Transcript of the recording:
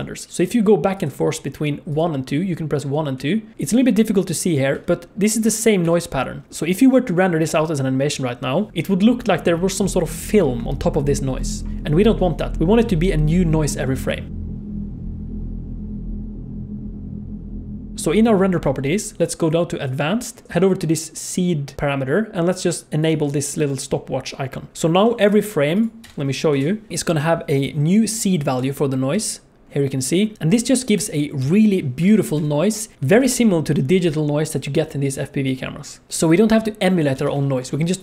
So if you go back and forth between 1 and 2, you can press 1 and 2. It's a little bit difficult to see here, but this is the same noise pattern. So if you were to render this out as an animation right now, it would look like there was some sort of film on top of this noise. And we don't want that. We want it to be a new noise every frame. So in our render properties, let's go down to advanced, head over to this seed parameter, and let's just enable this little stopwatch icon. So now every frame, let me show you, is going to have a new seed value for the noise. Here you can see, and this just gives a really beautiful noise, very similar to the digital noise that you get in these FPV cameras. So we don't have to emulate our own noise. We can just